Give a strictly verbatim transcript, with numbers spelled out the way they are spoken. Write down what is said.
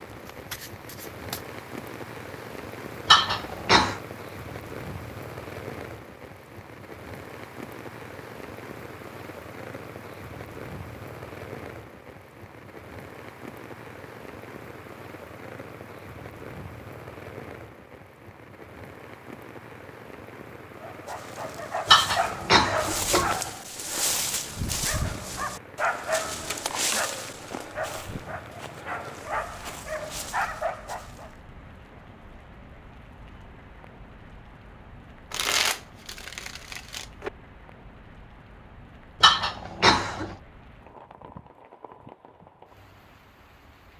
(no speech)